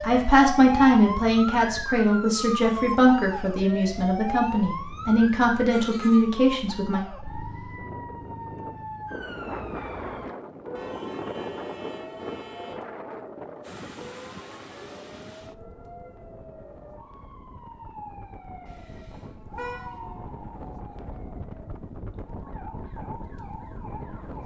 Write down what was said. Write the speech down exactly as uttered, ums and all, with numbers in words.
I've passed my time in playing cat's cradle with Sir Geoffrey Bunker for the amusement of the company, and in confidential communications with my...